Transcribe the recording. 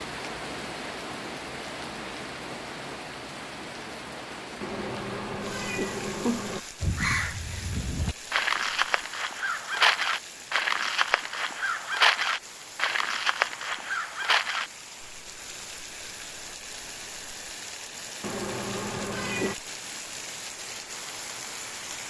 (no speech)